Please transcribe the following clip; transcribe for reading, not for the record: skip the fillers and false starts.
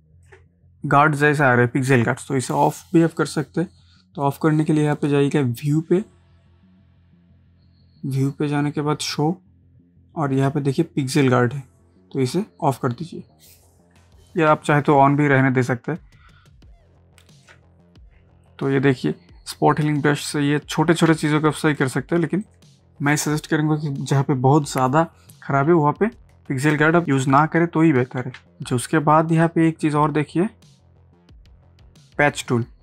Guard जैसा आ रहा है, पिक्सेल गार्ड्स, तो इसे ऑफ भी आप कर सकते हैं। तो ऑफ करने के लिए यहाँ पे जाइएगा व्यू पे जाने के बाद शो, और यहाँ पे देखिए पिक्सेल गार्ड है, तो इसे ऑफ कर दीजिए, या आप चाहे तो ऑन भी रहने दे सकते हैं। तो ये देखिए स्पॉट हीलिंग ब्रश से ये छोटे छोटे चीज़ों को आप सही कर सकते हैं, लेकिन मैं सजेस्ट करूँगा कि जहाँ पे बहुत ज़्यादा ख़राब है वहाँ पे पिक्सेल गार्ड आप यूज़ ना करें तो ही बेहतर है। जो उसके बाद यहाँ पे एक चीज़ और देखिए, पैच टूल।